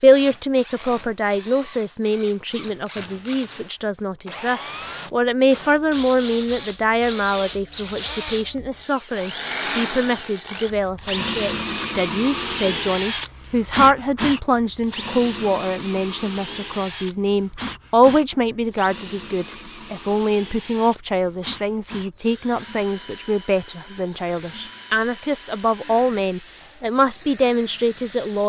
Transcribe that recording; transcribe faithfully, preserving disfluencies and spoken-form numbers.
Failure to make a proper diagnosis may mean treatment of a disease which does not exist, or it may furthermore mean that the dire malady from which the patient is suffering be permitted to develop unchecked. "Did you?" said Johnny, whose heart had been plunged into cold water at the mention of Mister Crosbie's name, all which might be regarded as good, if only in putting off childish things he had taken up things which were better than childish. Anarchist above all men, it must be demonstrated that law